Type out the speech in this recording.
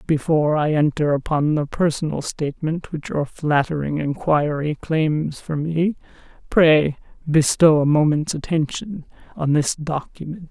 before I enter upon the personal statement which your flattering inquiry claims for me, pray bestow a moment's attention on this document.